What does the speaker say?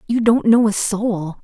You don't know a soul.